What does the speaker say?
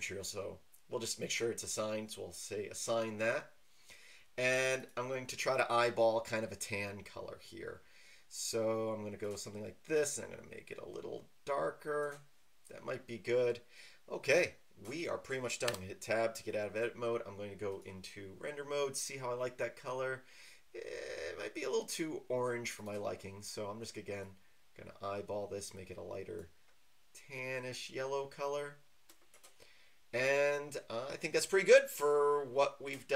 material. So we'll just make sure it's assigned. So we'll say assign that. And I'm going to try to eyeball kind of a tan color here. So I'm going to go something like this, and I'm going to make it a little darker. That might be good. Okay, we are pretty much done. Hit tab to get out of edit mode. I'm going to go into render mode, see how I like that color. It might be a little too orange for my liking, so I'm just again going to eyeball this, make it a lighter tannish yellow color. And I think that's pretty good for what we've done.